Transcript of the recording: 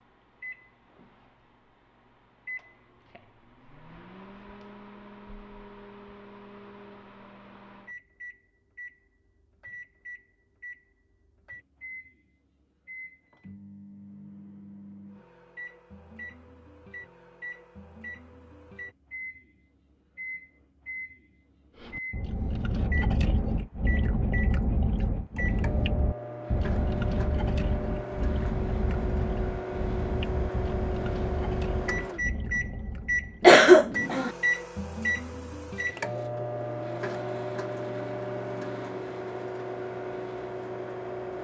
(no speech)